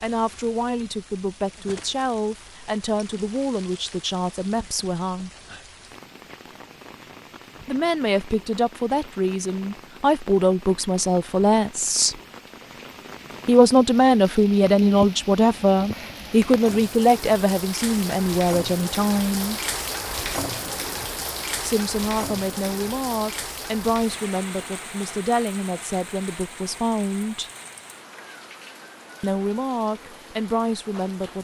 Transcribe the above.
and after a while he took the book back to its shelf and turned to the wall on which the charts and maps were hung. The man may have picked it up for that reason. I've bought old books myself for less. He was not a man of whom he had any knowledge whatever. He could not recollect ever having seen him anywhere at any time. Sims and Harper made no remark, and Bryce remembered what Mr. Dellingham had said when the book was found. No remark, and Bryce remembered what